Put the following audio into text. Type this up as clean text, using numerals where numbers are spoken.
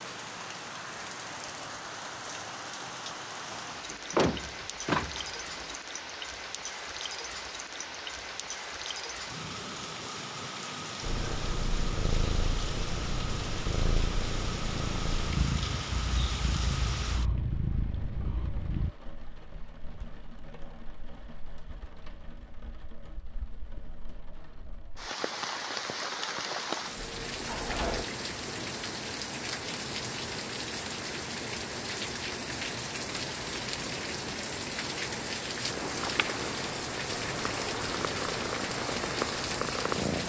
(no speech)